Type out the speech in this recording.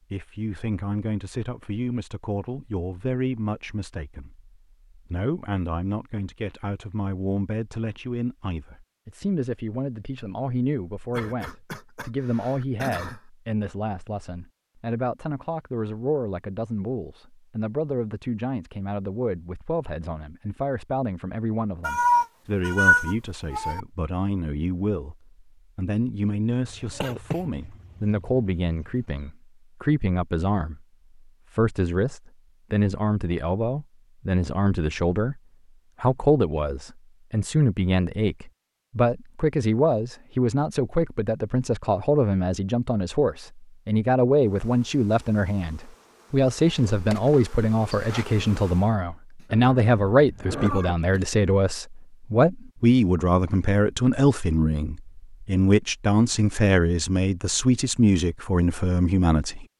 If you think I'm going to sit up for you, Mr. Caudle, you're very much mistaken. No, and I'm not going to get out of my warm bed to let you in either." It seemed as if he wanted to teach them all he knew before he went, to give them all he had in this last lesson. At about 10 o'clock there was a roar like a dozen bulls, and the brother of the 2 giants came out of the wood with 12 heads on him, and fire spouting from every one of them. "Very well for you to say so, but I know you will. And then you may nurse yourself for me." Then the cold began creeping up his arm. First his wrist, then his arm to the elbow, then his arm to the shoulder. How cold it was, and soon it began to ache. But, quick as he was not so quick but that the princess caught hold of him as he jumped on his horse, and he got away with 1 shoe left in her hand. We Alsatians have been always putting off our education till tomorrow, and now they have a right, those people down there, to say to us, "What?" "We would rather compare it to an elfin ring, in which dancing fairies made the sweetest music for infirm humanity."